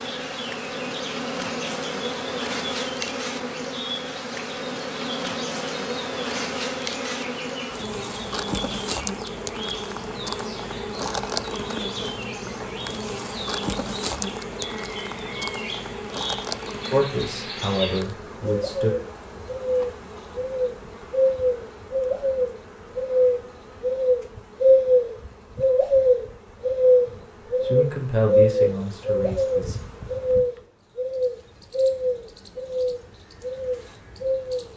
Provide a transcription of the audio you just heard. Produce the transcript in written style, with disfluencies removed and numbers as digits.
For this, however, withstood soon compelled the assailants to raise the siege.